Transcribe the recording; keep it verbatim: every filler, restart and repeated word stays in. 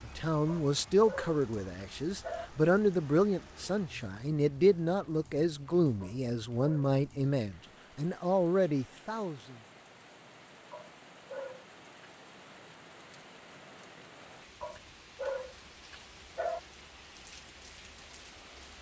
The town was still covered with ashes, but under the brilliant sunshine it did not look as gloomy as one might imagine, and already thousands